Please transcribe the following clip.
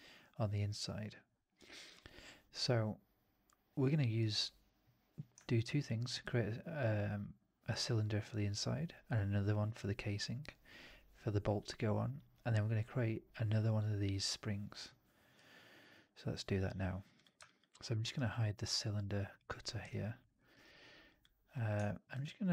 on the inside. So we're going to do two things: create a cylinder for the inside and another one for the casing for the bolt to go on, and then we're going to create another one of these springs. So let's do that now. So I'm just going to hide the cylinder cutter here. I'm just going